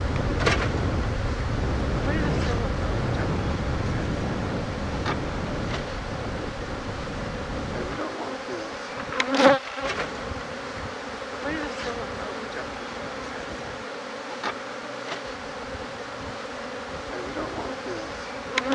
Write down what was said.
(no speech)